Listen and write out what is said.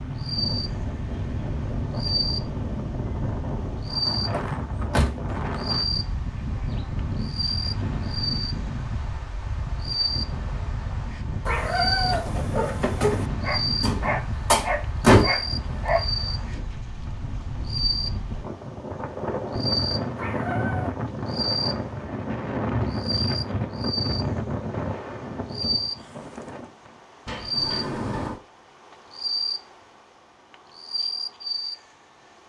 (no speech)